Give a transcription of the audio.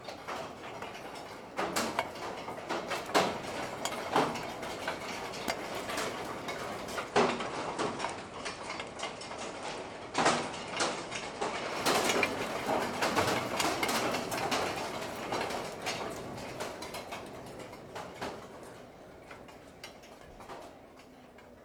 (no speech)